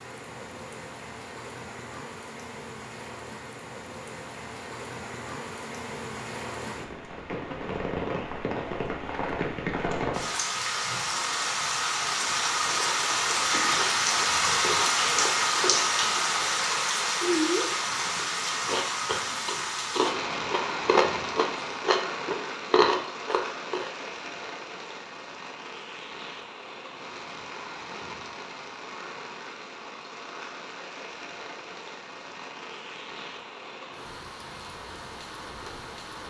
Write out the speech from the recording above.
(no speech)